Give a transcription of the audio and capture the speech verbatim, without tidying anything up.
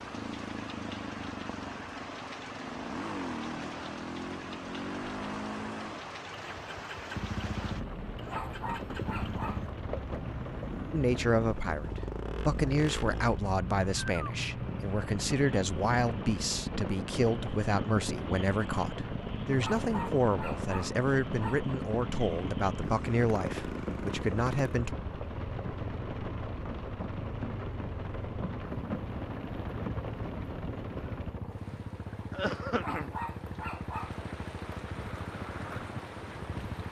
Nature of a pirate. Buccaneers were outlawed by the Spanish and were considered as wild beasts to be killed without mercy whenever caught. There's nothing horrible that has ever been written or told about the buccaneer life, which could not have been told.